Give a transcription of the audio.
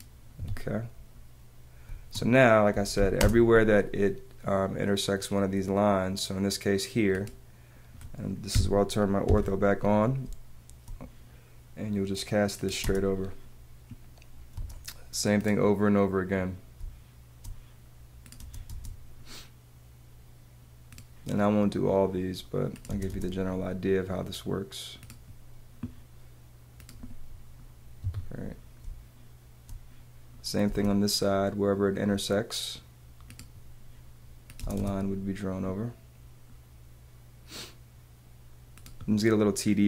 Okay. So now, like I said, everywhere that it intersects one of these lines, so in this case here, and this is where I'll turn my ortho back on, and you'll just cast this straight over. Same thing over and over again. And I won't do all these, but I'll give you the general idea of how this works. Great. Same thing on this side, wherever it intersects, a line would be drawn over. Let's get a little tedious.